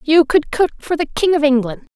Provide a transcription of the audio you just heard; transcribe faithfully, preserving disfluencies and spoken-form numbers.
You could cook for the King of England.